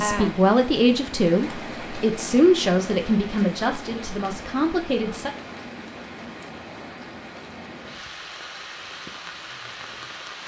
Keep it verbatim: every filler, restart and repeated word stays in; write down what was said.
speak well at the age of two. It soon shows that it can become adjusted to the most complicated subjects.